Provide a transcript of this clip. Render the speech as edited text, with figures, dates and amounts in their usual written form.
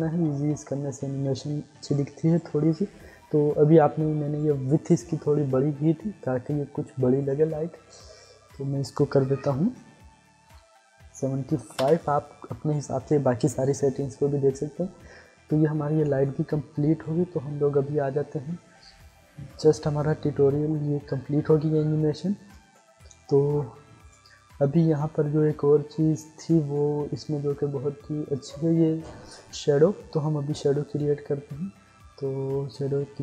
है, easy use करने से एनिमेशन अच्छी दिखती है थोड़ी सी। तो अभी मैंने ये विथ इसकी थोड़ी बड़ी की थी ताकि ये कुछ बड़ी लगे लाइट। तो मैं इसको कर देता हूँ 75। आप अपने हिसाब से बाकी सारी सेटिंग्स को भी देख सकते हैं। तो ये हमारी ये लाइट भी कंप्लीट होगी। तो हम लोग अभी आ जाते हैं, जस्ट हमारा ट्यूटोरियल ये कंप्लीट होगी एनिमेशन। तो अभी यहाँ पर जो एक और चीज़ थी वो इसमें जो कि बहुत ही अच्छी है, ये शेडो। तो हम अभी शेडो क्रिएट करते हैं। तो शेडो